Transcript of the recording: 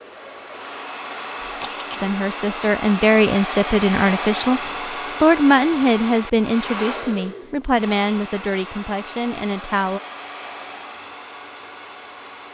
than her sister, and very insipid and artificial. Lord Muttonhead has been introduced to me, replied a man with a dirty complexion and a towel